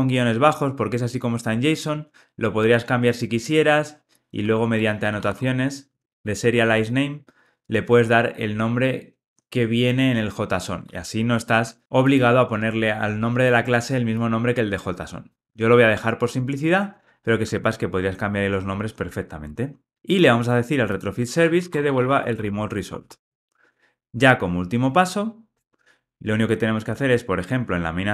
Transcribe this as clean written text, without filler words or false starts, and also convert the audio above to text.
con guiones bajos porque es así como está en JSON, lo podrías cambiar si quisieras y luego mediante anotaciones de serialize name le puedes dar el nombre que viene en el JSON y así no estás obligado a ponerle al nombre de la clase el mismo nombre que el de JSON. Yo lo voy a dejar por simplicidad, pero que sepas que podrías cambiar los nombres perfectamente. Y le vamos a decir al retrofit service que devuelva el remote result. Ya como último paso, lo único que tenemos que hacer es, por ejemplo, en la main